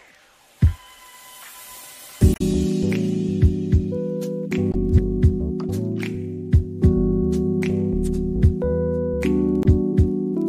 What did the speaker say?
(no speech)